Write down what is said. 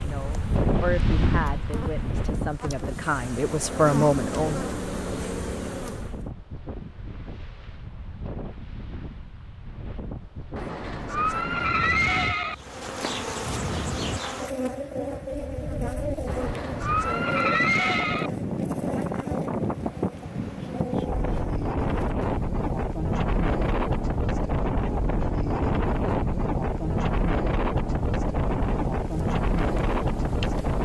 Or if we had been witness to something of the kind, it was for a moment only.